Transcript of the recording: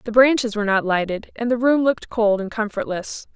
The branches were not lighted, and the room looked cold and comfortless.